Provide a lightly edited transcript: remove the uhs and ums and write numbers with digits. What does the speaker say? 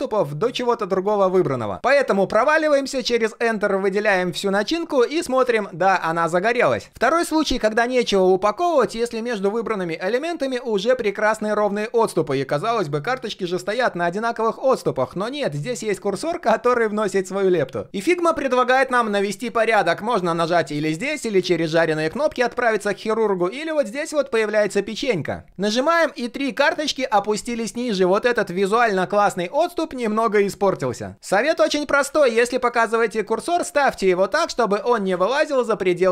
доступов до чего-то другого выбранного. Поэтому проваливаемся, через Enter выделяем всю начинку и смотрим, да, она загорелась. Второй случай, когда нечего упаковывать, если между выбранными элементами уже прекрасные ровные отступы. И казалось бы, карточки же стоят на одинаковых отступах, но нет, здесь есть курсор, который вносит свою лепту. И Figma предлагает нам навести порядок. Можно нажать или здесь, или через жареные кнопки отправиться к хирургу, или вот здесь вот появляется печенька. Нажимаем, и 3 карточки опустились ниже. Вот этот визуально классный отступ немного испортился. Совет очень простой. Если показываете курсор, ставьте его так, чтобы он не вылазил за пределы